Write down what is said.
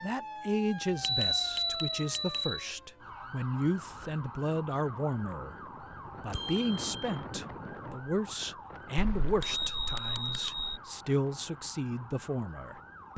That age is best which is the first, when youth and blood are warmer; but being spent, the worse and worst times still succeed the former.